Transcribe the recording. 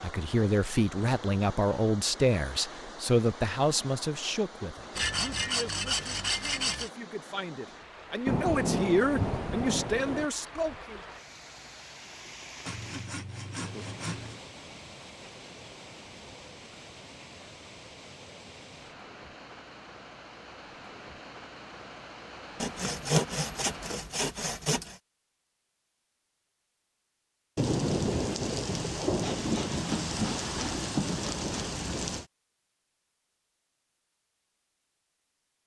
I could hear their feet rattling up our old stairs, so that the house must have shook with it. You'd be as much as pleased if you could find it. And you know it's here, and you stand there skulking.